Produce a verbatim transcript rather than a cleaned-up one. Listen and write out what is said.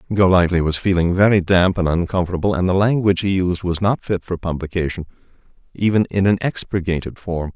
Golightly was feeling very damp and uncomfortable, and the language he used was not fit for publication, even in an expurgated form.